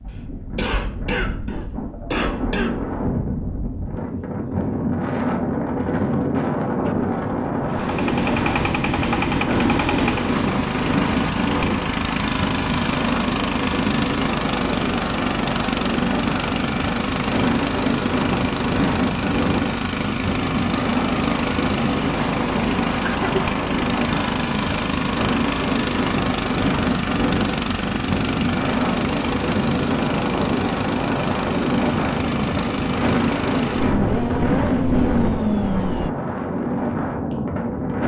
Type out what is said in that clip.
(no speech)